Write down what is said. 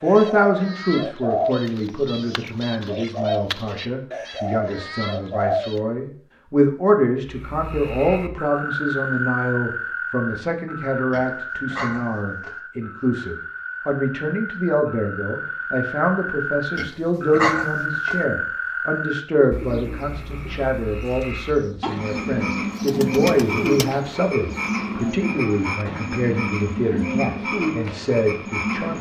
4,000 troops were accordingly put under the command of Ismail Pasha, the youngest son of the viceroy, with orders to conquer all the provinces on the Nile from the Second Cataract to Sennaar inclusive. On returning to the albergo, I found the professor still dozing on his chair, undisturbed by the constant chatter of all the servants and their friends, with the boys only half sobered, particularly when I compared him to the theater cat, and said with charming